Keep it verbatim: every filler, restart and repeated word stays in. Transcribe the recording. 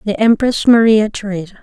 The Empress Maria Theresa.